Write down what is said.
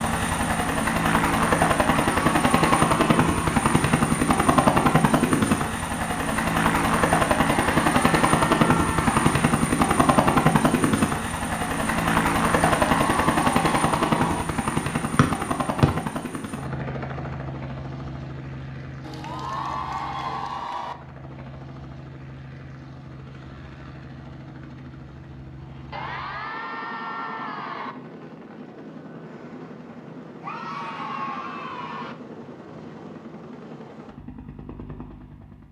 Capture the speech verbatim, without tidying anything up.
(no speech)